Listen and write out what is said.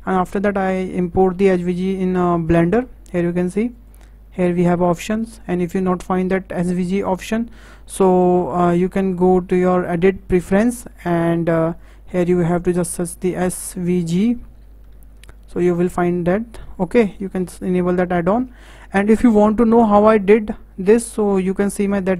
and after that I import the HVG in Blender. Here you can see, here we have options, and if you not find that HVG option, so you can go to your edit preference, and here you have to just search the SVG, so you will find that. Okay, you can enable that add-on. And if you want to know how I did this, so you can see my that